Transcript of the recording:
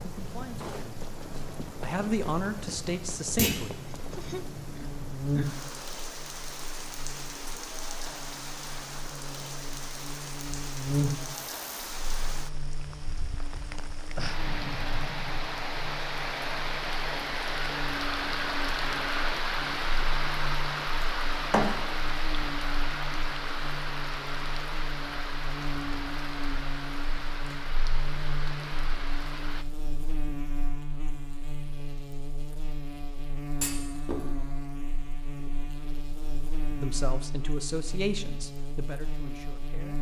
Compliance. I have the honor to state succinctly. Themselves into associations, the better to ensure care.